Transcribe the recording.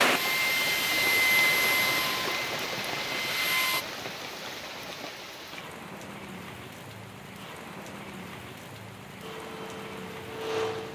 (no speech)